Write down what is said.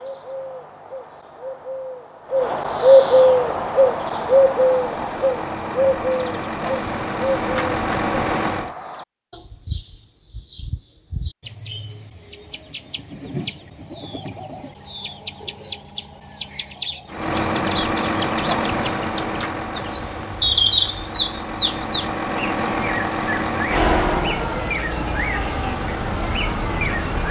(no speech)